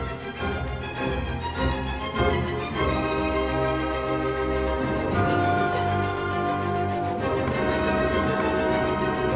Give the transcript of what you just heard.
(no speech)